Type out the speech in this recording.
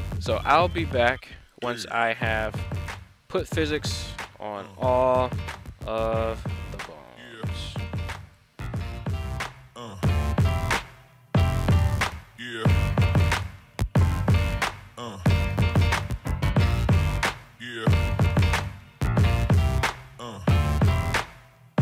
So I'll be back once I have put physics on all of the bombs.